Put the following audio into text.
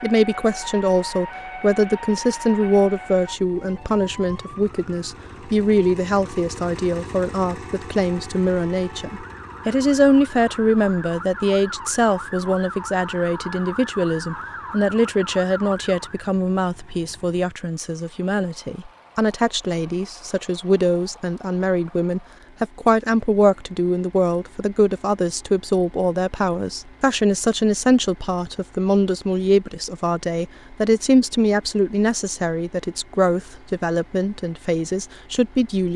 It may be questioned also whether the consistent reward of virtue and punishment of wickedness be really the healthiest ideal for an art that claims to mirror nature. Yet it is only fair to remember that the age itself was one of exaggerated individualism, and that literature had not yet become a mouthpiece for the utterances of humanity. Unattached ladies, such as widows and unmarried women, have quite ample work to do in the world for the good of others to absorb all their powers. Fashion is such an essential part of the mundus muliebris of our day that it seems to me absolutely necessary that its growth, development and phases should be duly